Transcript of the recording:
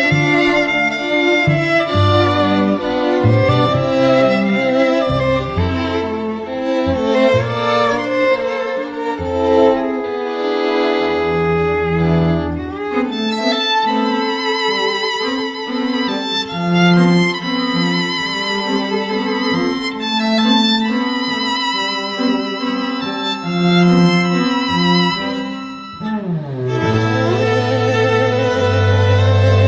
(no speech)